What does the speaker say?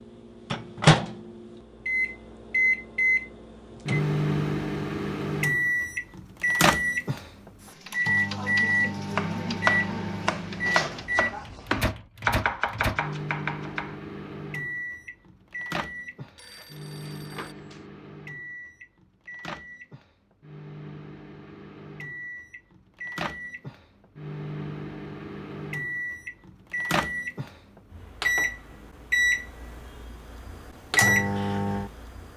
(no speech)